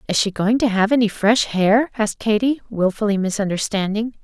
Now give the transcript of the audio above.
Is she going to have any fresh hair? Asked Katie, willfully misunderstanding.